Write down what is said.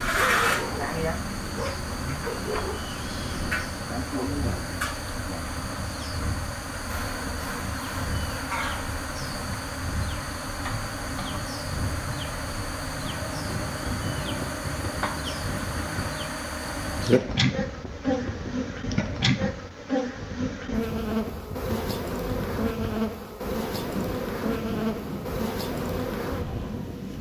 (no speech)